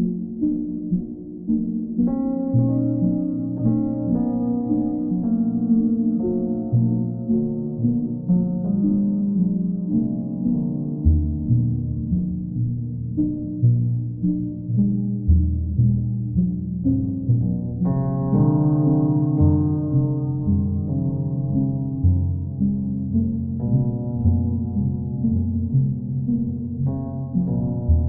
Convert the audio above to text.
(no speech)